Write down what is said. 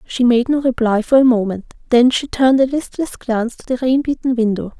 She made no reply for a moment. Then she turned a listless glance to the rain-beaten window.